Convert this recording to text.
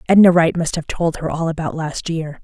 Edna Wright must have told her all about last year.